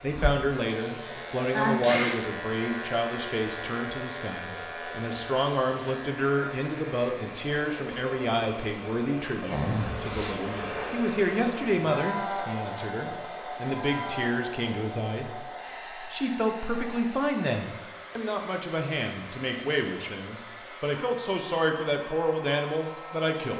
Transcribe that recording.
They found her later, floating on the water with her brave, childish face turned to the sky, and as strong arms lifted her into the boat and tears from every eye paid worthy tribute to the little maid. "He was here yesterday, Mother," he answered her, and the big tears came to his eyes. "She felt perfectly fine then." "I'm not much of a hand to make wayward things, but I felt so sorry for that poor old animal that I killed